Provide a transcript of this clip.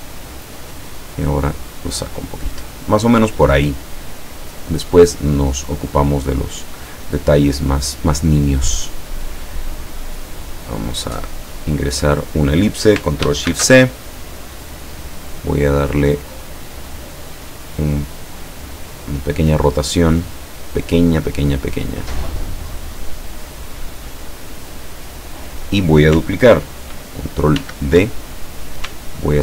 y ahora lo saco un poquito, más o menos por ahí. Después nos ocupamos de los detalles más niños. Vamos a ingresar una elipse, control shift C, voy a darle una pequeña rotación, pequeña, y voy a duplicar, control D, voy a